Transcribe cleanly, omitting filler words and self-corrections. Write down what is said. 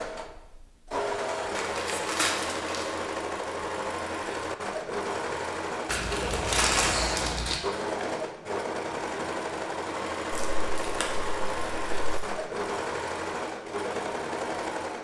(no speech)